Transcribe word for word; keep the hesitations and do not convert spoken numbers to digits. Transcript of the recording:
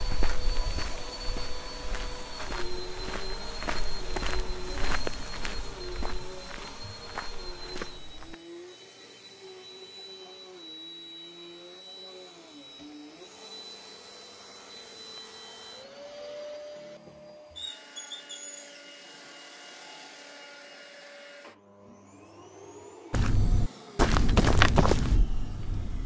(no speech)